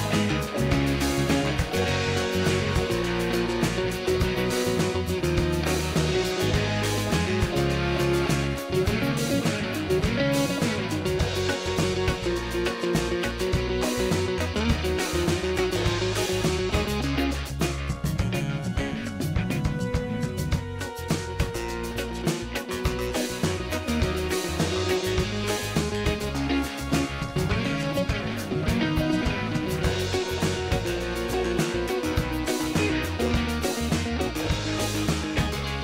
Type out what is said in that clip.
(no speech)